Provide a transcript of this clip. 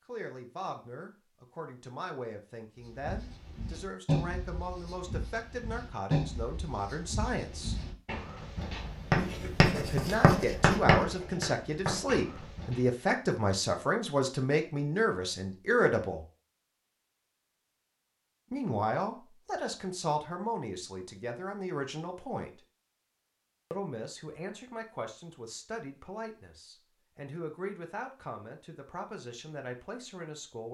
Clearly Wagner, according to my way of thinking then, deserves to rank among the most effective narcotics known to modern science. I could not get 2 hours of consecutive sleep, and the effect of my sufferings was to make me nervous and irritable. Meanwhile, let us consult harmoniously together on the original point. Little miss, who answered my questions with studied politeness, and who agreed without comment to the proposition that I place her in a school